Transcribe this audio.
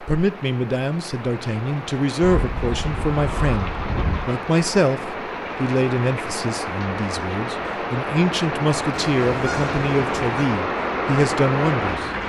"Permit me, madame," said D'Artagnan, "to reserve a portion for my friend. Like myself," he laid an emphasis on these words, "an ancient musketeer of the company of Tréville, he has done wonders."